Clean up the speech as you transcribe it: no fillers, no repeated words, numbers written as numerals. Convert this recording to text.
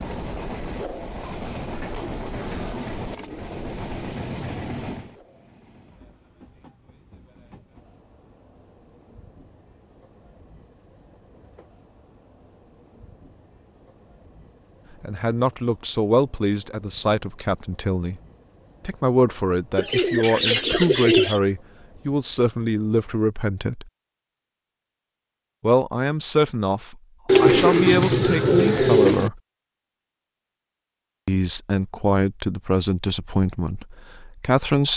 and had not looked so well pleased at the sight of Captain Tilney. Take my word for it that if you are in too great a hurry, you will certainly live to repent it. Well, I am certain of, I shall be able to take leave, however. Ease and quiet to the present disappointment. Catherine's